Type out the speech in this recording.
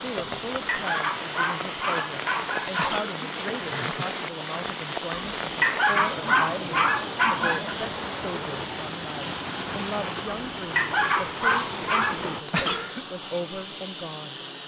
They were full of plans for getting her pregnant and crowding the greatest possible amount of enjoyment into 4 or 5 weeks of their expected sojourn on high, when love's young dream, the first and sweetest, was over and gone.